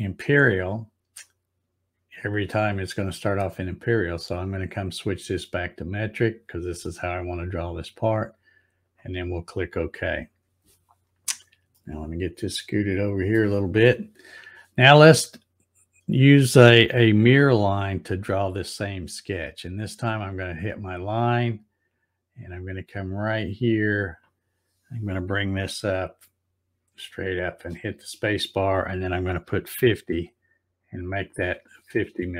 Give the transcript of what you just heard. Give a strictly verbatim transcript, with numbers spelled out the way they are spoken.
Imperial, every time it's going to start off in Imperial. So I'm going to come switch this back to metric because this is how I want to draw this part. And then we'll click OK. Now let me get this scooted over here a little bit. Now let's use a, a mirror line to draw this same sketch. And this time I'm going to hit my line and I'm going to come right here. I'm going to bring this up straight up and hit the space bar, and then I'm going to put fifty and make that fifty millimeter.